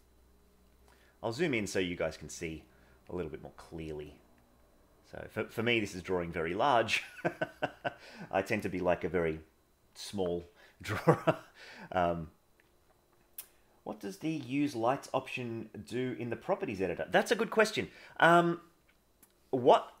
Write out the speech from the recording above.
I'll zoom in so you guys can see a little bit more clearly. So for me, this is drawing very large. I tend to be like a very small drawer. What does the use lights option do in the properties editor? That's a good question. What